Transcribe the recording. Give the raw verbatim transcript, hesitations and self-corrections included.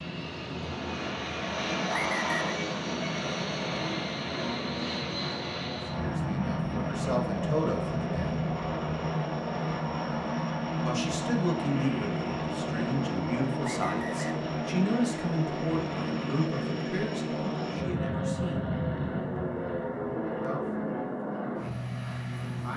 herself and Toto for the day. While she stood looking eagerly at the strange and beautiful sights, she noticed coming toward her a group of the queerest people she had ever seen.